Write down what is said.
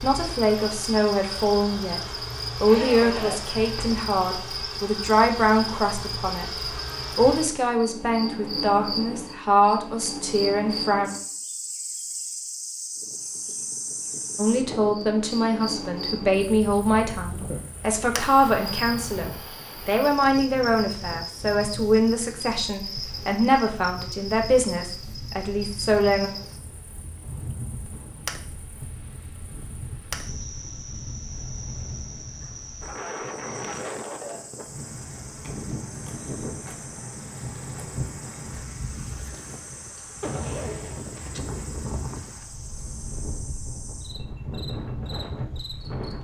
Not a flake of snow had fallen yet. All the earth was caked and hard, with a dry brown crust upon it. All the sky was banked with darkness, hard, austere, and frowning. Only told them to my husband, who bade me hold my tongue. As for Carver and Councillor, they were minding their own affairs, so as to win the succession, and never found it in their business, at least so long.